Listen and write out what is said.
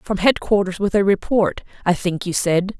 from headquarters with a report, I think you said.